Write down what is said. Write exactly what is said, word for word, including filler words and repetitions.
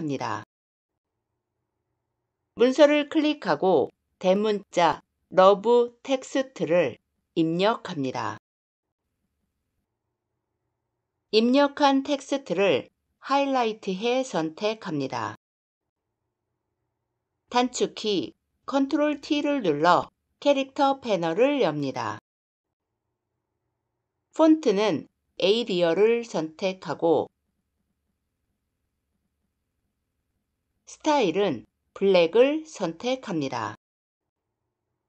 합니다. 문서를 클릭하고 대문자 러브 텍스트를 입력합니다. 입력한 텍스트를 하이라이트해 선택합니다. 단축키 컨트롤 T를 눌러 캐릭터 패널을 엽니다. 폰트는 에이리얼을 선택하고 스타일은 블랙을 선택합니다.